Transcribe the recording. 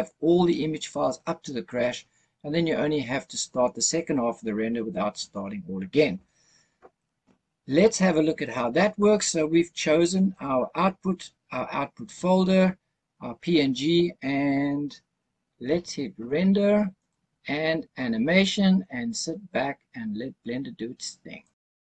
all the image files up to the crash, and then you only have to start the second half of the render without starting all again. Let's have a look at how that works. So we've chosen our output folder, our PNG, and let's hit render and animation and sit back and let Blender do its thing.